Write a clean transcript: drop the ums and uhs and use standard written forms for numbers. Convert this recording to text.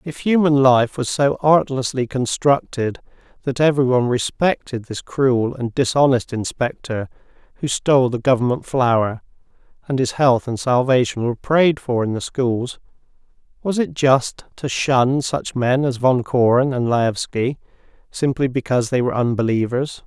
If human life was so artlessly constructed that everyone respected this cruel and dishonest inspector who stole the government flour, and his health and salvation were prayed for in the schools, was it just to shun such men as Von Koren and Laevsky, simply because they were unbelievers?